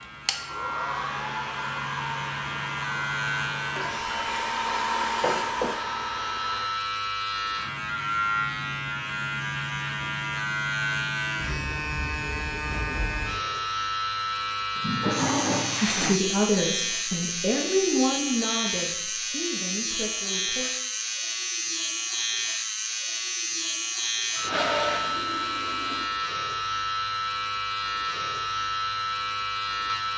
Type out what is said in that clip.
To the others, and everyone nodded, even Prickly Porky.